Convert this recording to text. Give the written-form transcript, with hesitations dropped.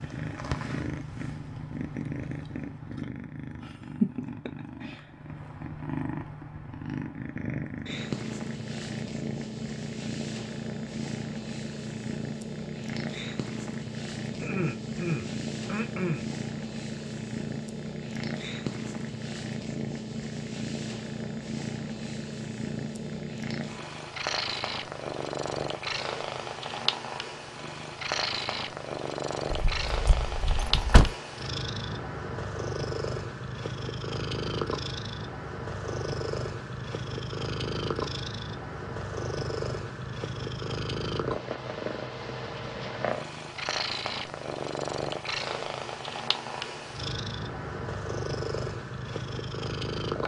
(no speech)